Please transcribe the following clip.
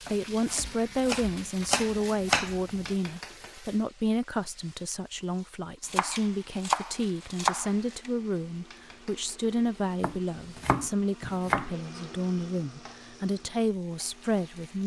They at once spread their wings and soared away toward Medina, but not being accustomed to such long flights, they soon became fatigued and descended to a ruin which stood in a valley below. Handsomely carved pillars adorned the room, and a table was spread with